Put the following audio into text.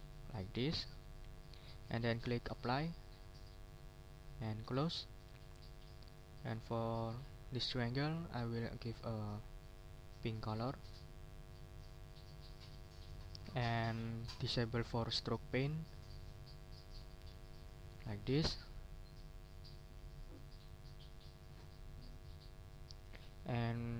like this, and then click apply and close. And for this triangle I will give a pink color and disable for stroke paint like this. And